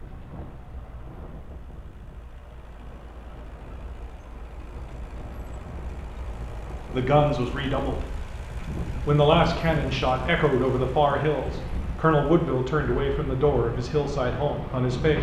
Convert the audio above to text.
The guns was redoubled. When the last cannon shot echoed over the far hills, Colonel Woodville turned away from the door of his hillside home, on his face